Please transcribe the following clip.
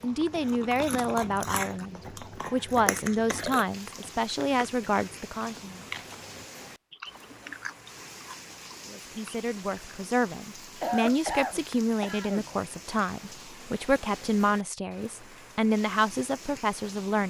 Indeed, they knew very little about Ireland, which was, in those times, especially as regards the continent, was considered worth preserving. Manuscripts accumulated in the course of time, which were kept in monasteries and in the houses of professors of learning.